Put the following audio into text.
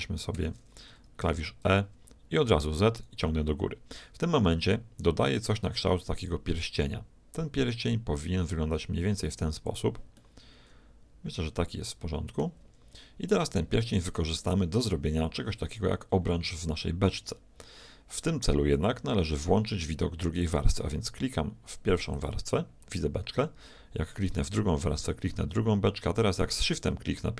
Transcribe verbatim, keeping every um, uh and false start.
Weźmy sobie klawisz E i od razu Z i ciągnę do góry. W tym momencie dodaję coś na kształt takiego pierścienia. Ten pierścień powinien wyglądać mniej więcej w ten sposób. Myślę, że taki jest w porządku. I teraz ten pierścień wykorzystamy do zrobienia czegoś takiego jak obręcz w naszej beczce. W tym celu jednak należy włączyć widok drugiej warstwy, a więc klikam w pierwszą warstwę, widzę beczkę. Jak kliknę w drugą warstwę, kliknę drugą beczkę, a teraz jak z shiftem kliknę